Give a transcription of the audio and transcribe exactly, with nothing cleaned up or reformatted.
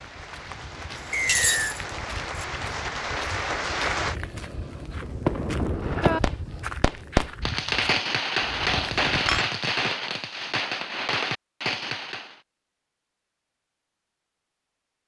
(no speech)